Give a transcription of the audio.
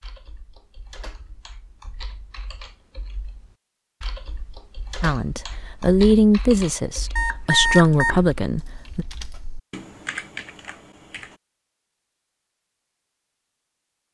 Talent, a leading physicist, a strong Republican.